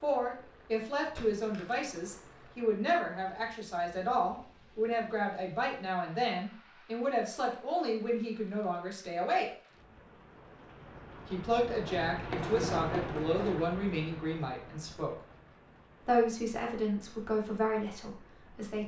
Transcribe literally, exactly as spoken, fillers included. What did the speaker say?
For, if left to his own devices, he would never have exercised at all, would have grabbed a bite now and then, and would have slept only when he could no longer stay awake. He plugged a jack into a socket below the one remaining green light and spoke. Those whose evidence would go for very little, as they